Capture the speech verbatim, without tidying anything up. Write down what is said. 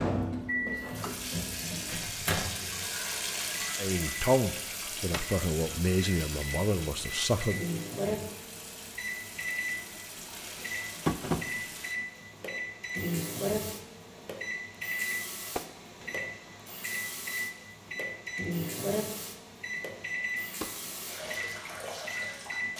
Tongue would have thought what Maisie and my mother must have suffered.